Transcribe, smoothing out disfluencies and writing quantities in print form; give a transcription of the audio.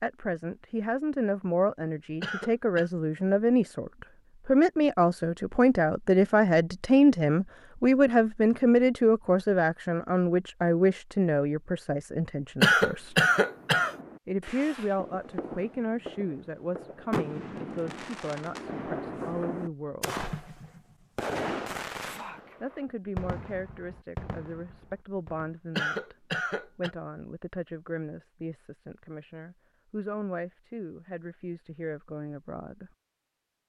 At present, he hasn't enough moral energy to take a resolution of any sort. Permit me also to point out that if I had detained him, we would have been committed to a course of action on which I wish to know your precise intentions first. It appears we all ought to quake in our shoes at what's coming if those people are not suppressed all over the world. Nothing could be more characteristic of the respectable bond than that, went on, with a touch of grimness, the assistant commissioner, whose own wife, too, had refused to hear of going abroad.